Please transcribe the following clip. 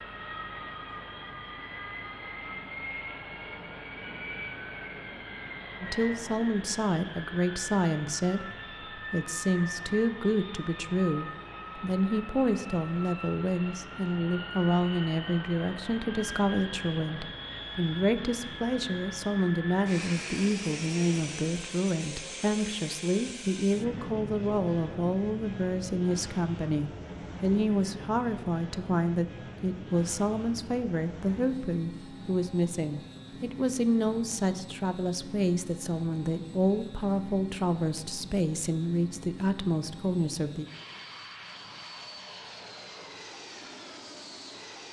Until Solomon sighed a great sigh and said, "It seems too good to be true." Then he poised on level wings and looked around in every direction to discover the truant. In great displeasure, Solomon demanded of the eagle the name of the truant. Anxiously, the eagle called the roll of all the birds in his company, and he was horrified to find that it was Solomon's favorite, the hoopoe, who was missing. It was in no such traveller's ways that Solomon the all-powerful traversed space and reached the utmost corners of the